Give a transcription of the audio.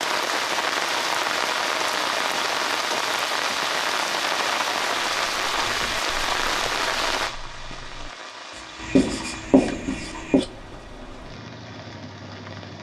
(no speech)